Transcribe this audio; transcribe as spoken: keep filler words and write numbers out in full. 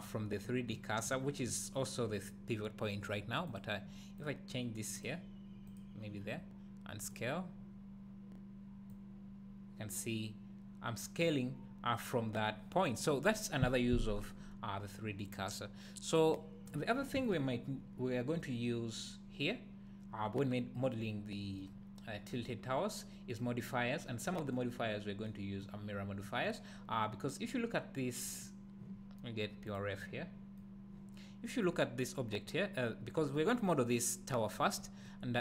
from the three D cursor, which is also the pivot point right now. But uh, if I change this here, maybe there, and scale, you can see I'm scaling uh, from that point. So that's another use of uh, the three D cursor. So the other thing we might we are going to use here uh, when modeling the uh, tilted towers is modifiers, and some of the modifiers we're going to use are mirror modifiers, uh, because if you look at this, we get P R F here. If you look at this object here, uh, because we're going to model this tower first, and